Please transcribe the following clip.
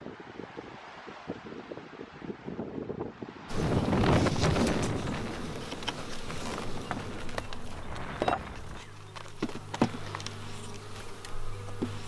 (no speech)